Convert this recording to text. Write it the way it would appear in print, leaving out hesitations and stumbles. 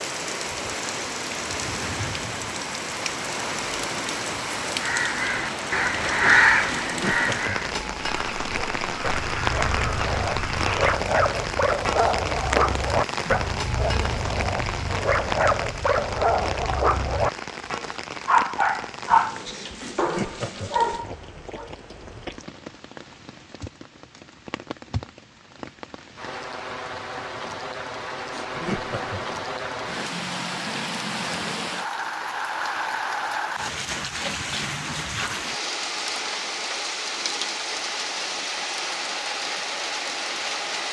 (no speech)